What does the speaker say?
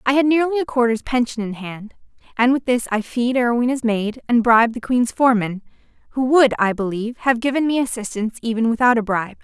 I had nearly a quarter's pension in hand, and with this I feed Erowina's maid and bribe the Queen's foreman, who would, I believe, have given me assistance even without a bribe.